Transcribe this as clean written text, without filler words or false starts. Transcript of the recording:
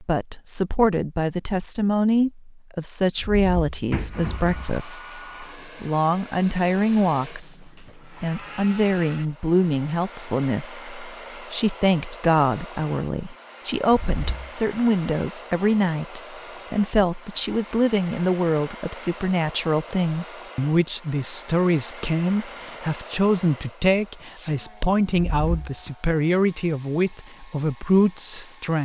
but supported by the testimony of such realities as breakfasts, long untiring walks, and unvarying blooming healthfulness. She thanked God hourly. She opened certain windows every night and felt that she was living in the world of supernatural things, in which these stories Ken have chosen to take as pointing out the superiority of wit over brute strength.